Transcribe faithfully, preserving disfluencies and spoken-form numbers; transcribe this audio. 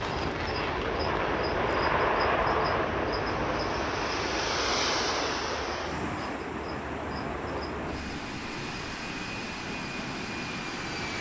(no speech)